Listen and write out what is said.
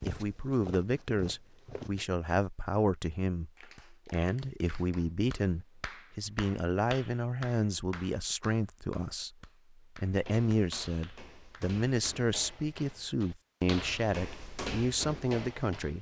If we prove the victors, we shall have power to him, and if we be beaten, his being alive in our hands will be a strength to us. And the emir said, The minister speaketh sooth. Named Shattuck knew something of the country,